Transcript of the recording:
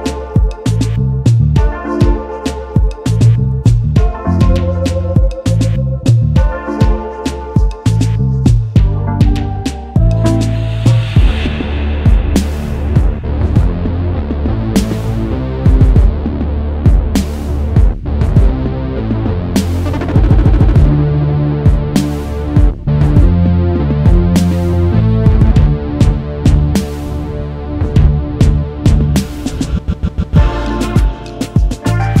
(no speech)